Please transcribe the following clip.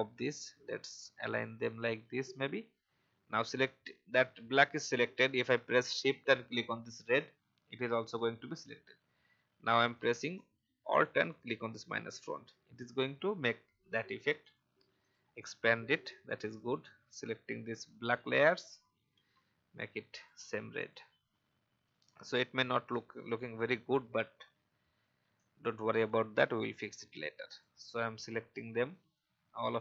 of this. Let's align them like this maybe. Now select that black is selected. If I press shift and click on this red, it is also going to be selected. Now I am pressing alt and click on this minus font. It is going to make that effect. Expand it, that is good. Selecting this black layers, make it same red. So it may not looking very good, but don't worry about that, we will fix it later. So I am selecting them all of